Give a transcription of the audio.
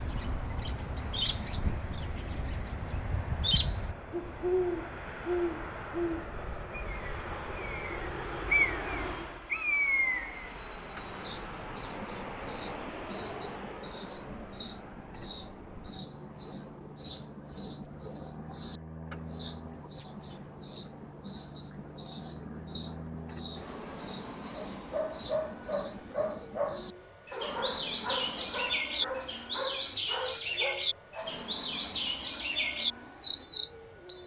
(no speech)